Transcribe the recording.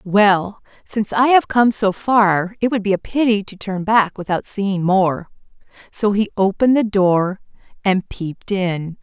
Well, since I have come so far, it would be a pity to turn back without seeing more. So he opened the door and peeped in.